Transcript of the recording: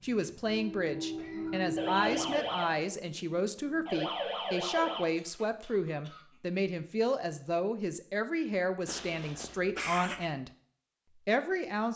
She was playing bridge, and as eyes met eyes and she rose to her feet, a shockwave swept through him that made him feel as though his every hair was standing straight on end. Every ounce